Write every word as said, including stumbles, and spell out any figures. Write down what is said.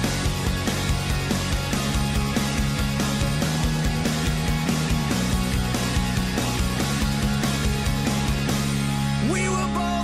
(no speech)